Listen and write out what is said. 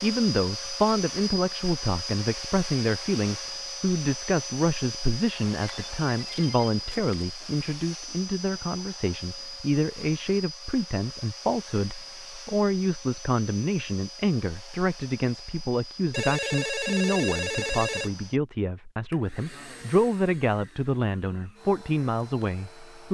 Even those fond of intellectual talk and of expressing their feelings, who discussed Russia's position at the time, involuntarily introduced into their conversation either a shade of pretense and falsehood, or useless condemnation and anger directed against people accused of actions no one could possibly be guilty of. Master with him drove at a gallop to the landowner 14 miles away,